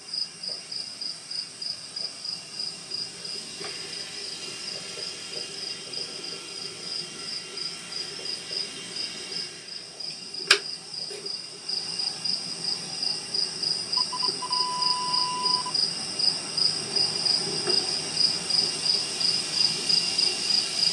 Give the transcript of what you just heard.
(no speech)